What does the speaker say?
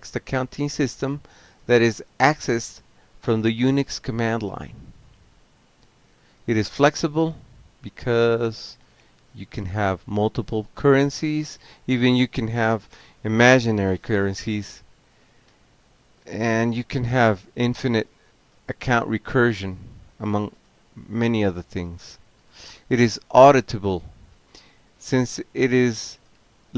accounting system that is accessed from the Unix command line. It is flexible because you can have multiple currencies, even you can have imaginary currencies, and you can have infinite account recursion, among many other things. It is auditable since it is